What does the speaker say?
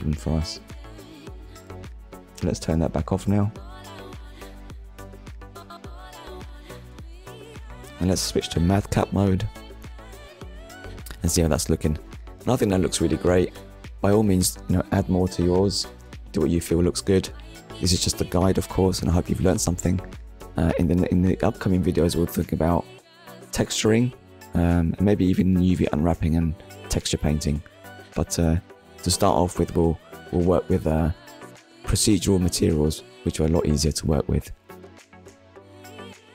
for us. Let's turn that back off now. And let's switch to madcap mode and see how that's looking. And I think that looks really great. By all means, you know, add more to yours. Do what you feel looks good. This is just a guide, of course, and I hope you've learned something. In the upcoming videos, we'll think about texturing, and maybe even UV unwrapping and texture painting. But to start off with, we'll work with procedural materials, which are a lot easier to work with.